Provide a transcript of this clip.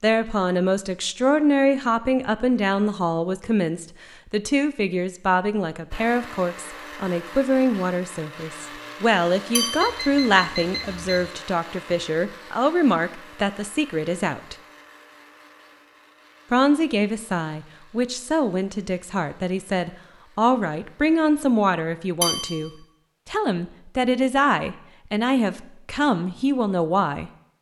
Thereupon a most extraordinary hopping up and down the hall was commenced, the two figures bobbing like a pair of corks on a quivering water surface. "Well, if you've got through laughing," observed Dr. Fisher, "I'll remark that the secret is out." Phronsie gave a sigh, which so went to Dick's heart that he said, "All right, bring on some water if you want to. Tell him that it is I, and I have come he will know why."